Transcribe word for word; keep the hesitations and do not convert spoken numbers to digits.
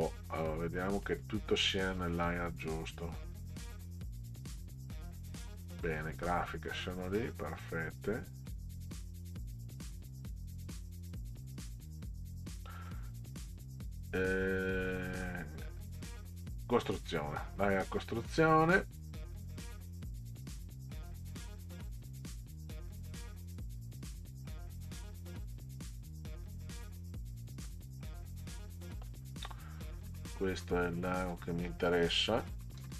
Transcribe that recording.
allora, vediamo che tutto sia nel layer giusto. Bene, grafiche sono lì, perfette. Eh, costruzione, layer costruzione. Questo è il layer che mi interessa.